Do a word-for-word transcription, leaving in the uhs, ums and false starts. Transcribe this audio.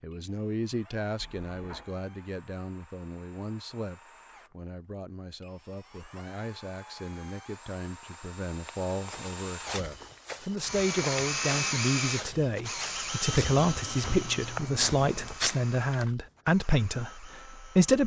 It was no easy task, and I was glad to get down with only one slip when I brought myself up with my ice axe in the nick of time to prevent a fall over a cliff. From the stage of old down to the movies of today, the typical artist is pictured with a slight, slender hand. And painter. Instead of